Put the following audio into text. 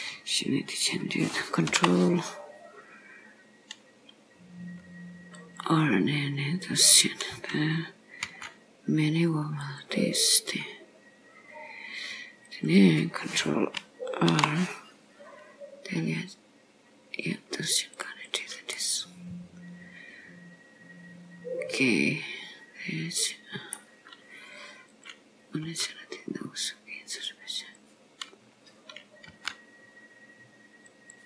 Sini di control RNA tashin many woman taste then control R then yeah tashin connected this okay this